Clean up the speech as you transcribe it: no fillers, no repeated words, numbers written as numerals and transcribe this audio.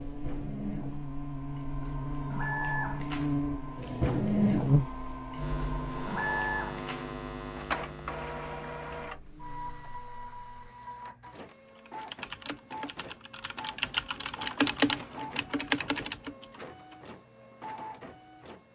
(no speech)